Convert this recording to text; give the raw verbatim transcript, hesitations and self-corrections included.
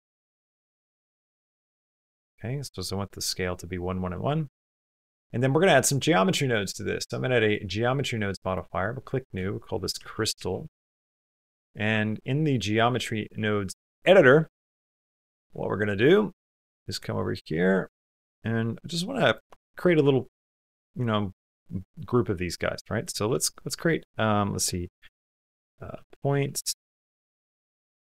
Okay, so I want the scale to be one, one, and one. And then we're gonna add some geometry nodes to this. So I'm gonna add a geometry nodes modifier. We'll click new, we'll call this crystal. And in the geometry nodes editor, what we're gonna do is come over here and I just wanna create a little, you know, group of these guys, right? So let's let's create, um, let's see, uh, points